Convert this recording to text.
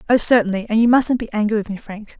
Oh, certainly, and you mustn't be angry with me, Frank.